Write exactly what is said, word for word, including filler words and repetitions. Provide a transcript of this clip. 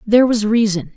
There was reason.